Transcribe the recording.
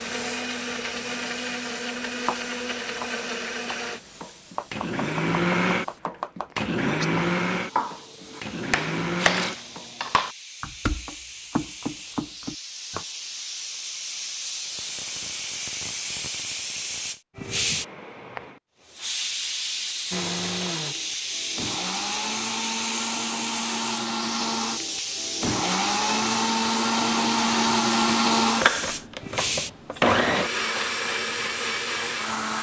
(no speech)